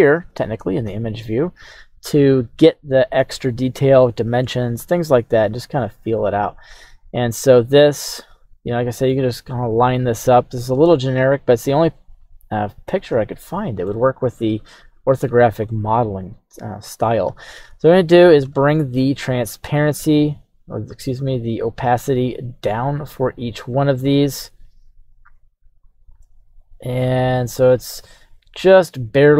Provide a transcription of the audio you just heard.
here, technically in the image view, to get the extra detail, dimensions, things like that, just kind of feel it out. And so this, you know, like I said, you can just kind of line this up. This is a little generic, but it's the only picture I could find that would work with the orthographic modeling style. So what I'm going to do is bring the transparency, or excuse me, the opacity down for each one of these. And so it's just barely